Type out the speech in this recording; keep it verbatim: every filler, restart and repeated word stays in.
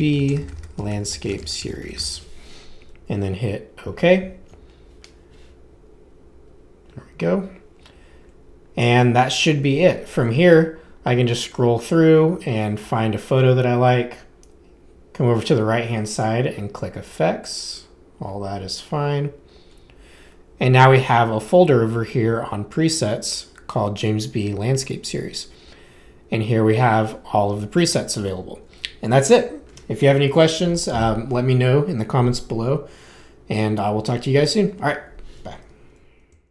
B landscape series, and then hit OK. There we go. And that should be it. From here, I can just scroll through and find a photo that I like. Come over to the right-hand side and click Effects. All that is fine. And now we have a folder over here on presets called James B Landscape Series. And here we have all of the presets available. And that's it. If you have any questions, um, let me know in the comments below, and I will talk to you guys soon. All right.